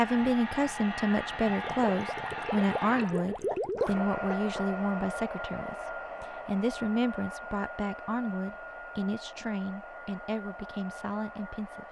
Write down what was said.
Having been accustomed to much better clothes when at Arnwood than what were usually worn by secretaries, and this remembrance brought back Arnwood in its train, and Edward became silent and pensive.